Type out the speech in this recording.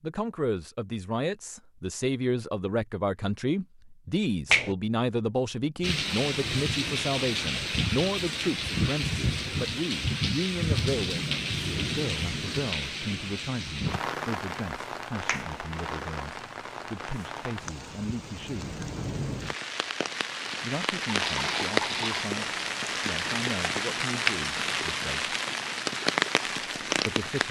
The conquerors of these riots, the saviors of the wreck of our country, these will be neither the Bolsheviki, nor the Committee for Salvation, nor the troops of Kerensky, but we, the Union of Railwaymen. Girl after girl came to recite them, overdressed, passionate little girls, with pinched faces and leaky shoes. Without taking offense, she asked for a reply, "Yes, I know, but what can we do?" she said. But the city